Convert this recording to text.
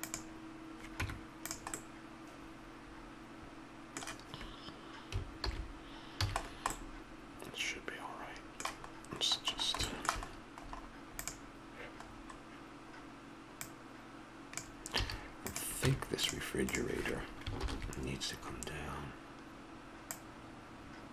It should be all right. It's just I think this refrigerator needs to come down.